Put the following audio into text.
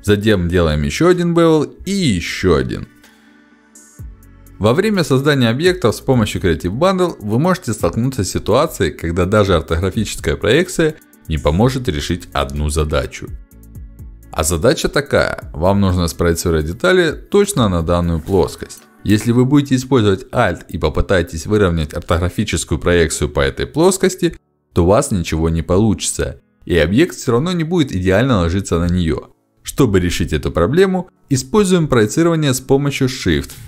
Затем делаем еще один bevel и еще один. Во время создания объектов с помощью Creative Bundle вы можете столкнуться с ситуацией, когда даже ортографическая проекция не поможет решить одну задачу. А задача такая: вам нужно спроецировать детали точно на данную плоскость. Если вы будете использовать Alt и попытаетесь выровнять ортографическую проекцию по этой плоскости, то у вас ничего не получится, и объект все равно не будет идеально ложиться на нее. Чтобы решить эту проблему, используем проецирование с помощью Shift